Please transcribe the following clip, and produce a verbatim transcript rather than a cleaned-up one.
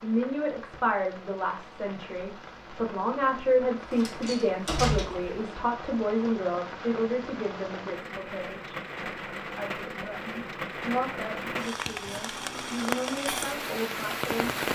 The minuet expired in the last century, but long after it had ceased to be danced publicly, it was taught to boys and girls in order to give them a graceful carriage. Walked out to the studio, using only a slight old platform